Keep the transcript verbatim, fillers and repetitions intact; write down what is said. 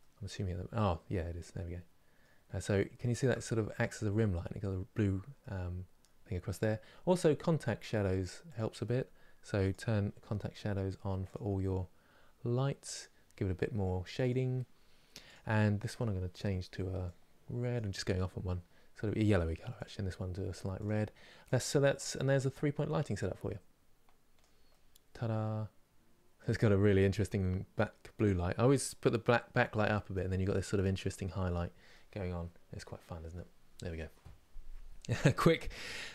I'm assuming that, oh yeah, it is, there we go. Uh, so can you see that sort of acts as a rim line? It got a blue um, thing across there. Also contact shadows helps a bit, so turn contact shadows on for all your lights, give it a bit more shading. And this one I'm going to change to a red. I'm just going off on one, sort of a yellowy colour actually, and this one to a slight red. That's, so that's, and there's a three point lighting setup for you. Ta-da! It's got a really interesting back blue light. I always put the black backlight up a bit, and then you've got this sort of interesting highlight going on. It's quite fun, isn't it? There we go. Quick,